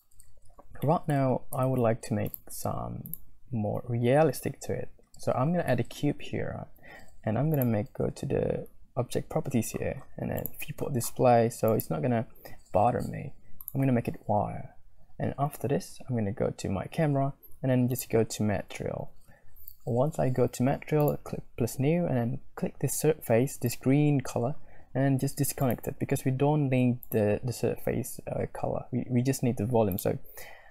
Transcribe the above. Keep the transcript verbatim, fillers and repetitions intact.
Right now, I would like to make some more realistic to it. So I'm going to add a cube here, and I'm going to make go to the object properties here, and then viewport display. So it's not going to bother me. I'm going to make it wire, and after this, I'm going to go to my camera, and then just go to material. Once I go to material, click plus new, and then click this surface, this green color, and just disconnect it because we don't need the the surface uh, color. We we just need the volume. So